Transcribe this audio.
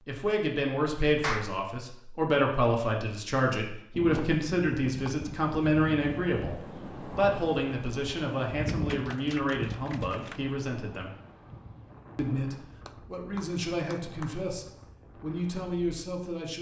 If Wegg had been worse paid for his office, or better qualified to discharge it, he would have considered these visits complimentary and agreeable. But holding the position of a handsomely remunerated humbug, he resented them. Admit, what reason should I have to confess? When you tell me yourself that I should